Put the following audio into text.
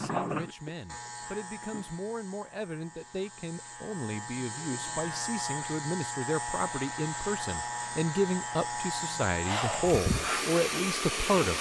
some rich men, but it becomes more and more evident that they can only be of use by ceasing to administer their property in person and giving up to society the whole, or at least a part of